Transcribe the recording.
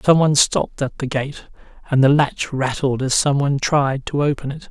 Someone stopped at the gate, and the latch rattled as someone tried to open it.